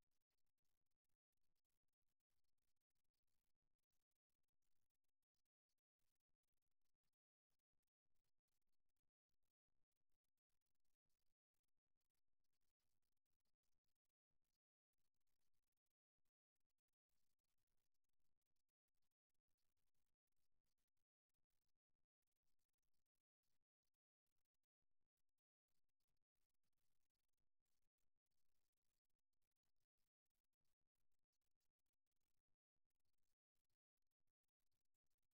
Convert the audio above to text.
(no speech)